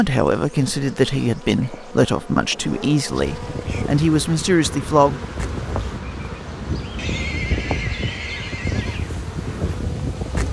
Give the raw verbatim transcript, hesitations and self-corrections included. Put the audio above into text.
however, considered that he had been let off much too easily, and he was mysteriously flogged.